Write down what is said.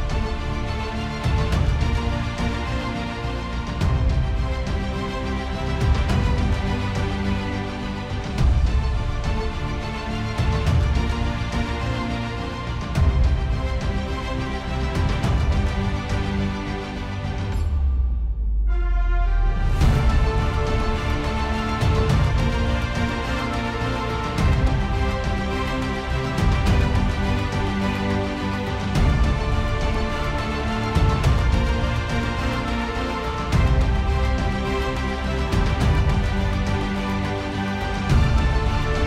(no speech)